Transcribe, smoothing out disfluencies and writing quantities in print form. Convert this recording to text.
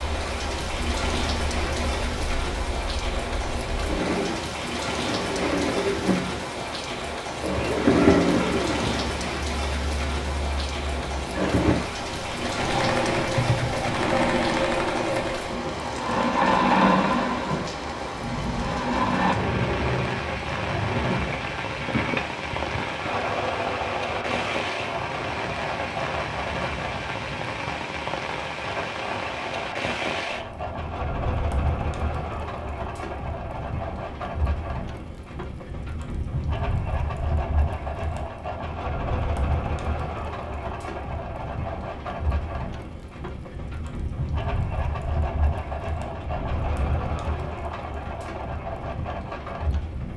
(no speech)